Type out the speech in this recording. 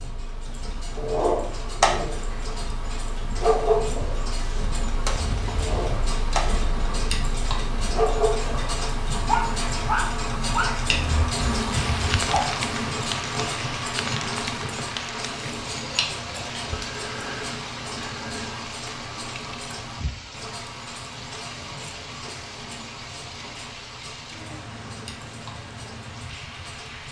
(no speech)